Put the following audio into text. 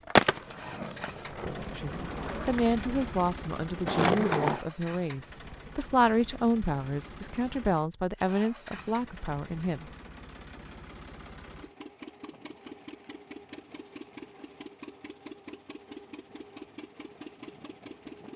The man who will blossom under the genial warmth of her rays. The flattery to own powers is counterbalanced by the evidence of lack of power in him.